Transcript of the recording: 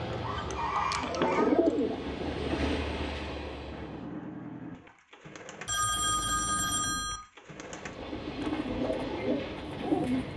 (no speech)